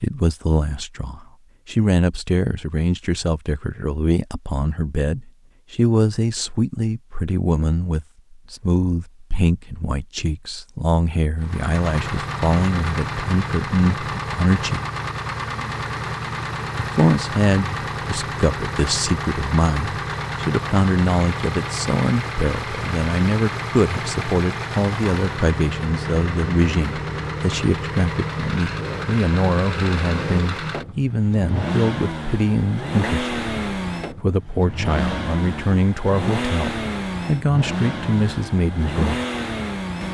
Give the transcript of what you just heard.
It was the last straw. She ran upstairs, arranged herself decoratively upon her bed. She was a sweetly pretty woman with smooth pink and white cheeks, long hair, the eyelashes falling like a pin curtain on her cheek. If Florence had discovered this secret of mine, should have found her knowledge of it so unbearable that I never could have supported all the other privations of the regime that she extracted from me. Leonora, who had been even then filled with pity and interest for the poor child, on returning to our hotel, had gone straight to Mrs. Maiden's room.